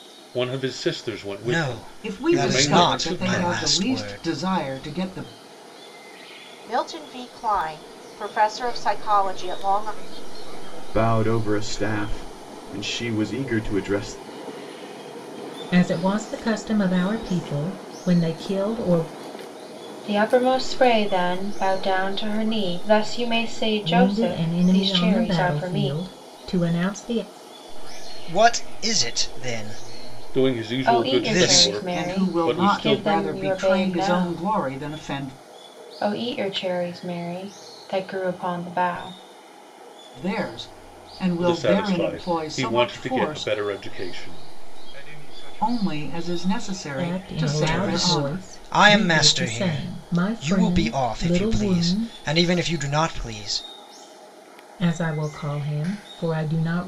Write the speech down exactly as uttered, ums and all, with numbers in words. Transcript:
One of his sisters went with no, him. If we discover that they have the least word. desire to get the... Milton V. Klein, professor of psychology at Long Island, bowed over a staff, and she was eager to address them. As it was the custom of our people, when they killed or... The uppermost spray then bowed down to her knee. Thus you may say, Joseph, these cherries are for me. To announce the... What is it, then? Doing his usual oh, good this, work, and who will not rather betray his now. own glory than offend... Oh, eat your cherries, Mary, that grew upon the bough. Theirs, and will therein employ so he much force... He wanted to get a better education. Only as is necessary that to save their honor. I am master here. You will be off if you please, wound, and even if you do not please. As I will call him, for I do not...